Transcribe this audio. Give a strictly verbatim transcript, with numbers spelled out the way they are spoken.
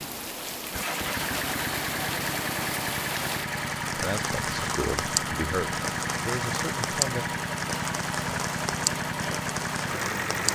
That's not cool to be hurt. There's a certain kind of